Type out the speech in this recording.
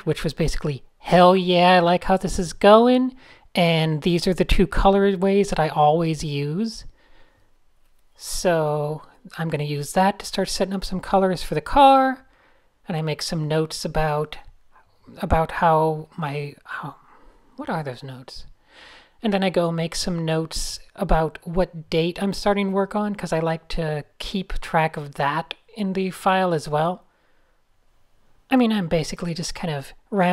which was basically, hell yeah, I like how this is going, and these are the two colorways that I always use. So I'm going to use that to start setting up some colors for the car, and I make some notes about how what are those notes? And then I go make some notes about what date I'm starting work on, because I like to keep track of that in the file as well. I mean, I'm basically just kind of rambling